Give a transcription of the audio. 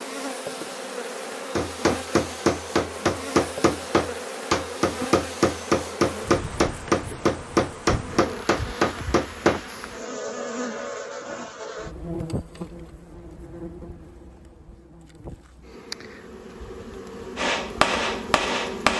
(no speech)